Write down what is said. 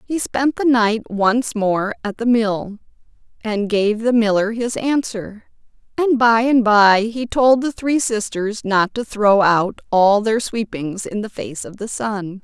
He spent the night once more at the mill, and gave the miller his answer. And by he told the 3 sisters not to throw out all their sweepings in the face of the sun.